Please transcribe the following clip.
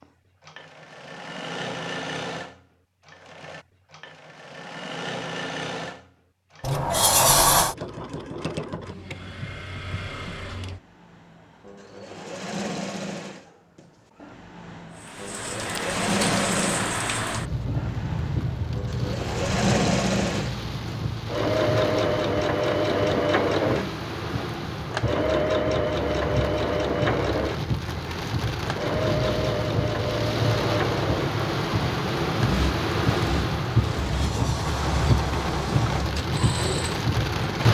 (no speech)